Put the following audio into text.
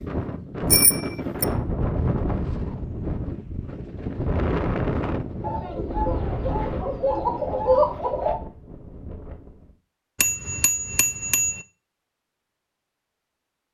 (no speech)